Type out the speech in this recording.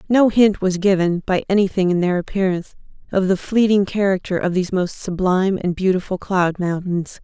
No hint was given, by anything in their appearance, of the fleeting character of these most sublime and beautiful cloud mountains.